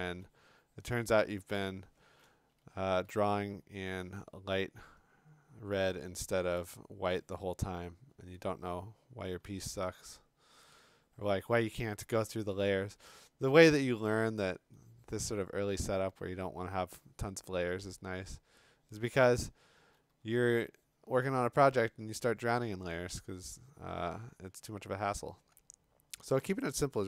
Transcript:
And it turns out you've been drawing in light red instead of white the whole time, and you don't know why your piece sucks, or like why you can't go through the layers. The way that you learn that this sort of early setup where you don't want to have tons of layers is nice is because you're working on a project and you start drowning in layers because it's too much of a hassle. So keeping it simple is